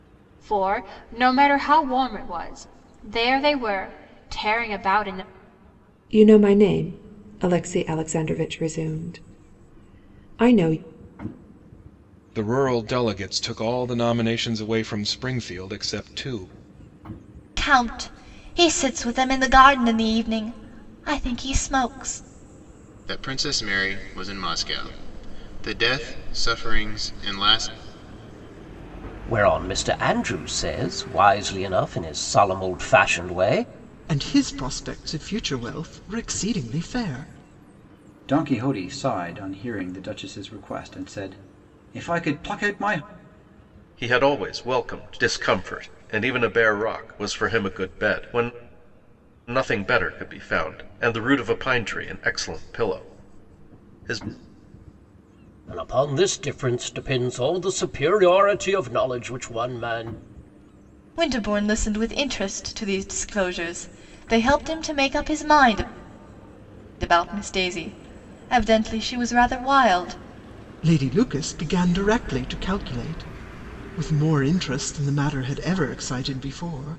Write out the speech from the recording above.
For, no matter how warm it was, there they were, tearing about in the... "You know my name?" Alexey Alexandrovitch resumed. "I know..." The rural delegates took all the nominations away from Springfield except 2. "Count. He sits with them in the garden in the evening. I think he smokes." That Princess Mary was in Moscow. The death, sufferings, and last... Whereon Mr. Andrews says, wisely enough in his solemn old-fashioned way, "And his prospects of future wealth were exceedingly fair." Don Quixote sighed on hearing the Duchess's request, and said, "If I could pluck out my..." He had always welcomed discomfort, and even a bare rock was for him a good bed, when nothing better could be found, and the root of a pine tree an excellent pillow. And upon this difference depends all the superiority of knowledge which one man... Winterbourne listened with interest to these disclosures. They helped him to make up his mind about Miss Daisy. Evidently she was rather wild. Lady Lucas began directly to calculate, with more interest than the matter had ever excited before.